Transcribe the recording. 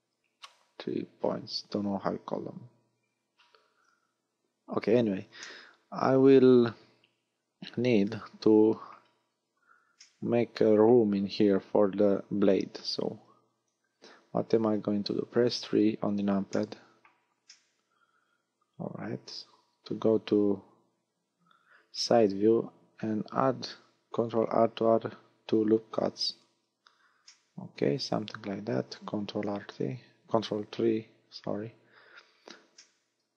3 points, don't know how you call them. Okay, anyway, I will need to make a room in here for the blade. So what am I going to do? Press 3 on the numpad. Alright, to go to side view and add Ctrl R to add 2 loop cuts. Okay, something like that. Ctrl 3, sorry.